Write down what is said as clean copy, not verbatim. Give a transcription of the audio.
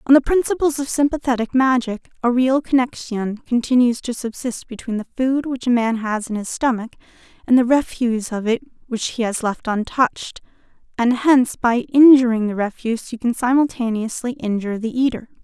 On the principles of sympathetic magic, a real connection continues to subsist between the food which a man has in his stomach and the refuse of it which he has left untouched, and hence by injuring the refuse you can simultaneously injure the eater.